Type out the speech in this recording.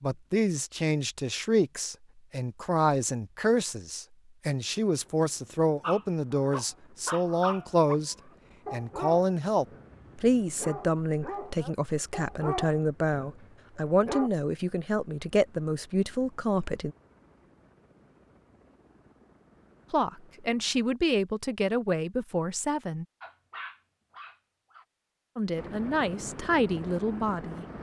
but these changed to shrieks and cries and curses, and she was forced to throw open the doors so long closed and call in help. "Please," said Dummling, taking off his cap and returning the bow, "I want to know if you can help me to get the most beautiful carpet in." Clock, and she would be able to get away before 7. Found it a nice, tidy little body.